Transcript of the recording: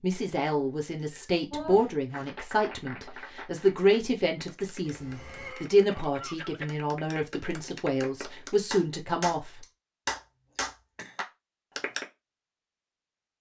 Mrs. L was in a state bordering on excitement as the great event of the season, the dinner party given in honour of the Prince of Wales, was soon to come off.